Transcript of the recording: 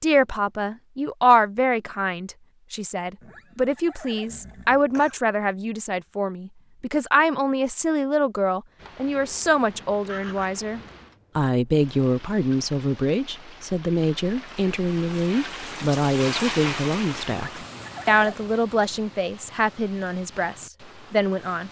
"Dear Papa, you are very kind," she said. "But if you please, I would much rather have you decide for me, because I am only a silly little girl, and you are so much older and wiser." "I beg your pardon, Silverbridge," said the Major, entering the room, "but I was looking for Longstaff." Down at the little blushing face half hidden on his breast, then went on.